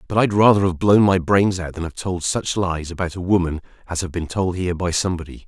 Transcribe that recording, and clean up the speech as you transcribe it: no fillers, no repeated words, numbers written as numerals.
but I'd rather have blown my brains out than have told such lies about a woman as have been told here by somebody.